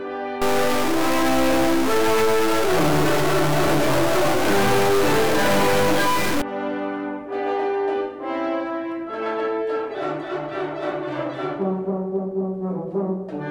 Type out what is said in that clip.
(no speech)